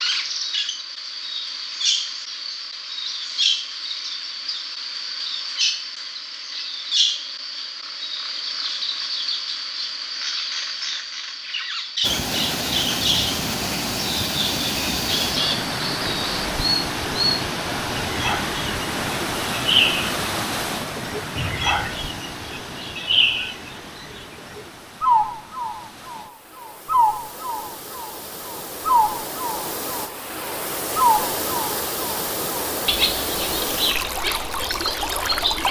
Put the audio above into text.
(no speech)